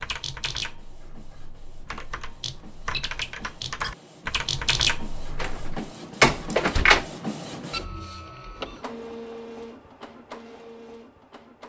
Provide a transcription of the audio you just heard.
(no speech)